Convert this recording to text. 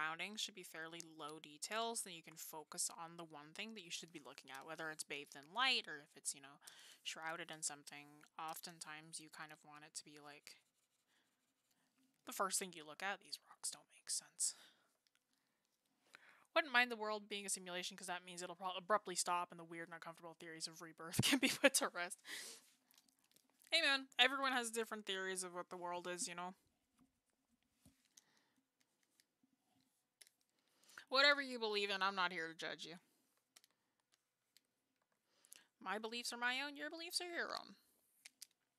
surroundings should be fairly low details, then you can focus on the one thing that you should be looking at, whether it's bathed in light or if it's, you know, shrouded in something. Oftentimes you kind of want it to be like the first thing you look at. These rocks don't make sense. Wouldn't mind the world being a simulation because that means it'll probably abruptly stop and the weird and uncomfortable theories of rebirth can be put to rest. Hey man, everyone has different theories of what the world is, you know. Whatever you believe in, I'm not here to judge you. My beliefs are my own, your beliefs are your own.